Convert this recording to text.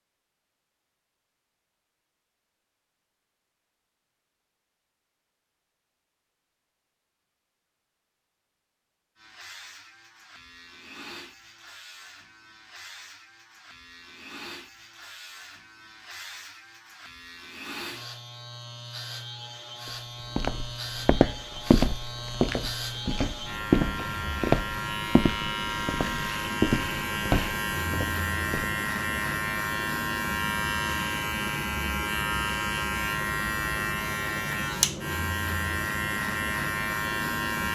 (no speech)